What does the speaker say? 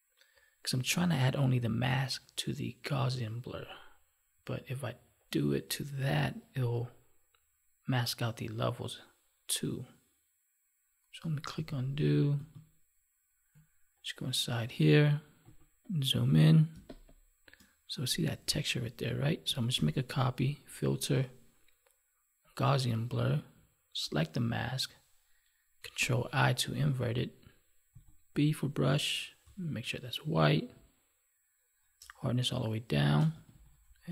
because I'm trying to add only the mask to the Gaussian blur. But if I do it to that, it'll mask out the levels too. So I'm going to click undo. Just go inside here and zoom in. So see that texture right there, right? So I'm just make a copy, filter, Gaussian blur, select the mask, Control I to invert it, B for brush, make sure that's white, hardness all the way down.